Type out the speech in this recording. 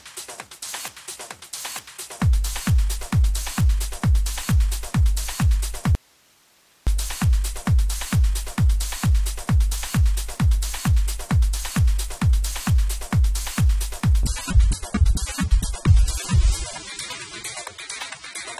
(no speech)